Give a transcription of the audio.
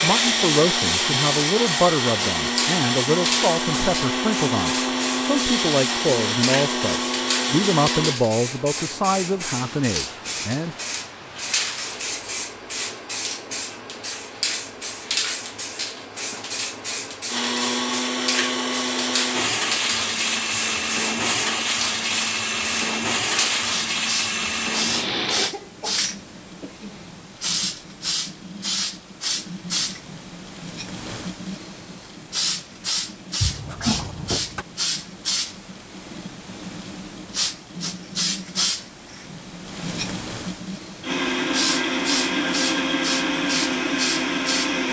Mutton for roasting should have a little butter rubbed on and a little salt and pepper sprinkled on. Some people like cloves and allspice. Beat them up into balls about the size of half an egg, and